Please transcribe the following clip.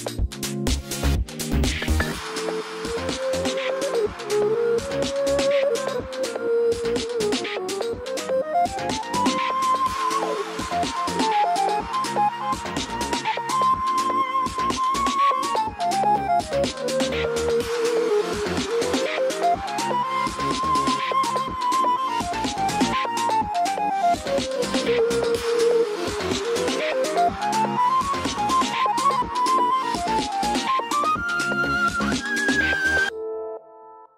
(no speech)